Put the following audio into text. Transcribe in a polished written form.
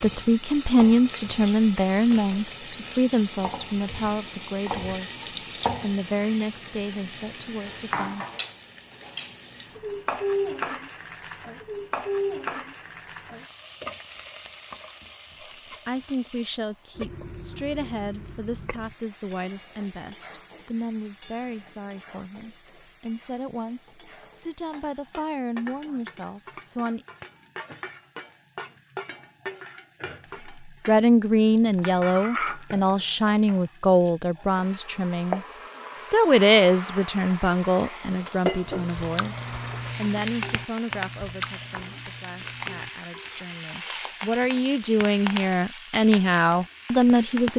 The three companions determined there and then to free themselves from the power of the grey dwarf, and the very next day they set to work to find "I think we shall keep straight ahead, for this path is the widest and best." The nun was very sorry for him, and said at once, "Sit down by the fire and warm yourself." So on red and green and yellow, and all shining with gold or bronze trimmings. "So it is," returned Bungle in a grumpy tone of voice. And then, as the phonograph overtook them, the Glass Cat added sternly, "What are you doing here, anyhow?" He told them that he was